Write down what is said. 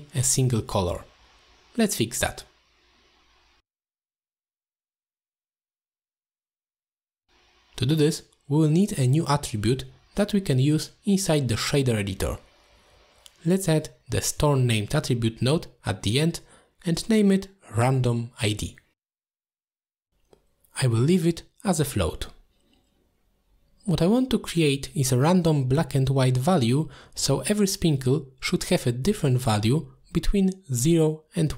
a single color. Let's fix that. To do this, we will need a new attribute that we can use inside the shader editor. Let's add the store named attribute node at the end and name it random ID. I will leave it as a float. What I want to create is a random black and white value, so every sprinkle should have a different value between 0 and